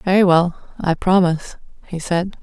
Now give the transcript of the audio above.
"Very well, I promise," he said.